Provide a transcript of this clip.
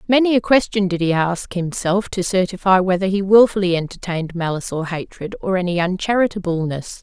Many a question did he ask himself to certify whether he wilfully entertained malice or hatred or any uncharitableness.